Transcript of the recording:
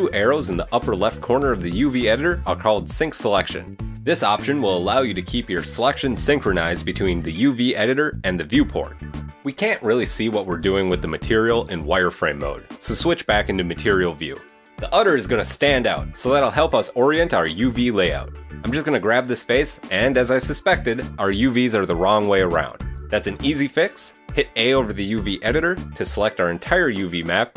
Two arrows in the upper left corner of the UV editor are called sync selection. This option will allow you to keep your selection synchronized between the UV editor and the viewport. We can't really see what we're doing with the material in wireframe mode, so switch back into material view. The udder is going to stand out, so that'll help us orient our UV layout. I'm just going to grab this face, and as I suspected, our UVs are the wrong way around. That's an easy fix. Hit A over the UV editor to select our entire UV map,